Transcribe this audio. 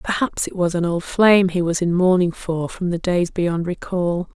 Perhaps it was an old flame he was in mourning for from the days beyond recall.